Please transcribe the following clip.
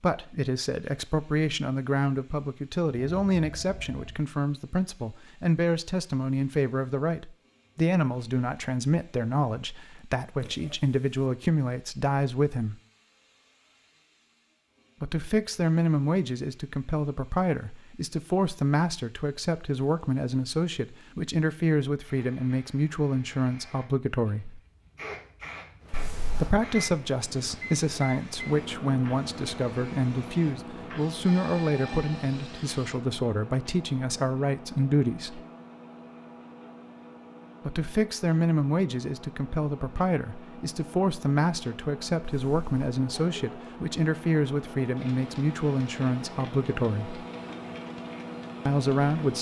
But, it is said, expropriation on the ground of public utility is only an exception which confirms the principle, and bears testimony in favor of the right. The animals do not transmit their knowledge. That which each individual accumulates dies with him. But to fix their minimum wages is to compel the proprietor, is to force the master to accept his workman as an associate, which interferes with freedom and makes mutual insurance obligatory. The practice of justice is a science which, when once discovered and diffused, will sooner or later put an end to social disorder by teaching us our rights and duties. But to fix their minimum wages is to compel the proprietor, is to force the master to accept his workman as an associate, which interferes with freedom and makes mutual insurance obligatory. Miles around would